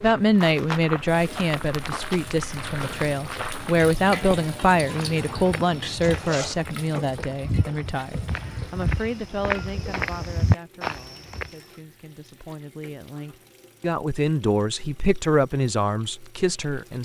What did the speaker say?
About midnight, we made a dry camp at a discreet distance from the trail, where, without building a fire, we made a cold lunch served for our second meal that day, and retired. "I'm afraid the fellows ain't gonna bother us after all," said Coonskin disappointedly at length. Got within doors, he picked her up in his arms, kissed her, and